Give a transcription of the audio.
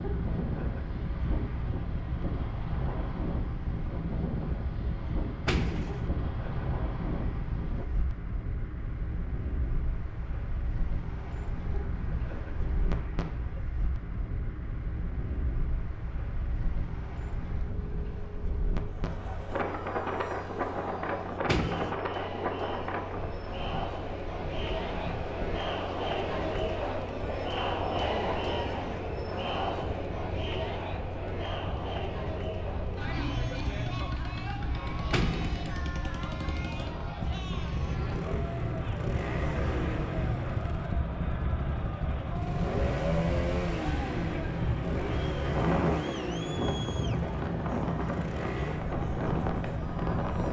(no speech)